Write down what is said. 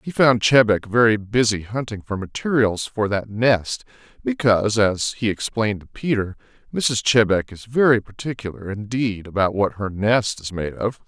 He found Chebek very busy hunting for materials for that nest because, as he explained to Peter, Mrs. Chebek is very particular indeed about what her nest is made of.